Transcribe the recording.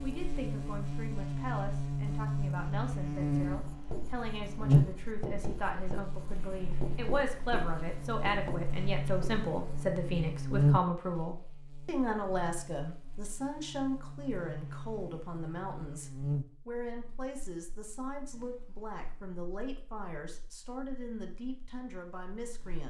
We did think of going to Greenwich Palace and talking about Nelson, said Cyril, telling as much of the truth as he thought his uncle could believe. It was clever of it, so adequate and yet so simple, said the Phoenix, with calm approval. Sitting on Alaska, the sun shone clear and cold upon the mountains, where in places the sides looked black from the late fires started in the deep tundra by miscreants.